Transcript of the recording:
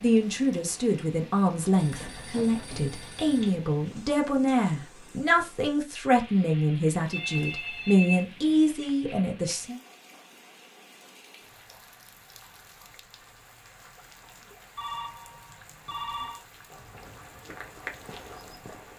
The intruder stood within arm's length, collected, amiable, debonair. Nothing threatening in his attitude, merely an easy and at the same...